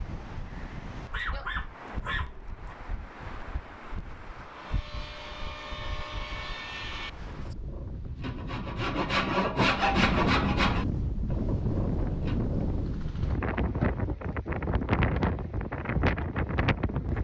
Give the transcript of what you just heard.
(no speech)